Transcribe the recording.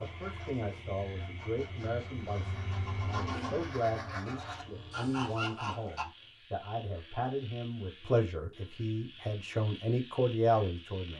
The first thing I saw was the great American bison. I was so glad to meet with anyone from home that I'd have patted him with pleasure if he had shown any cordiality toward me.